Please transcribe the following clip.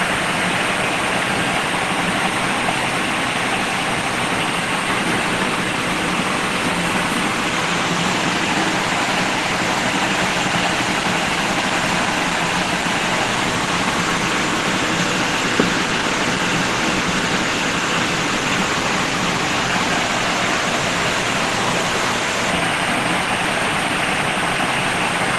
(no speech)